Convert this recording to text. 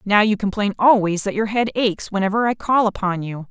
Now you complain always that your head aches whenever I call upon you.